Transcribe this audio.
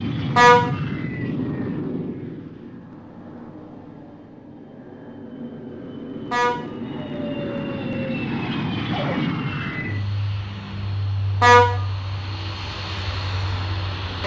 (no speech)